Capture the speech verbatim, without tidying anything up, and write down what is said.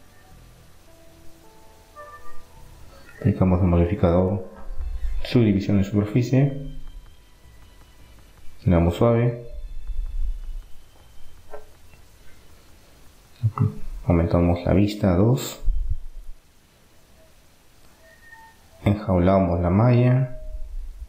Aplicamos el modificador subdivisión de superficie, le damos suave, aumentamos la vista a dos, enjaulamos la malla